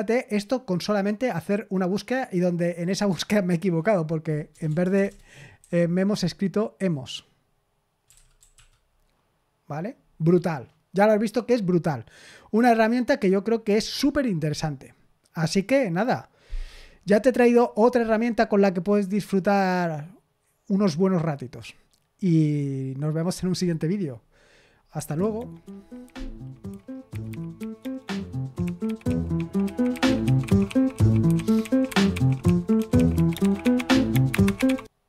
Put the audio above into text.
esto con solamente hacer una búsqueda, y donde en esa búsqueda me he equivocado, porque en vez de hemos escrito hemos. ¿Vale? Brutal. Ya lo has visto que es brutal. Una herramienta que yo creo que es súper interesante. Así que nada, ya te he traído otra herramienta con la que puedes disfrutar unos buenos ratitos. Y nos vemos en un siguiente vídeo. Hasta luego.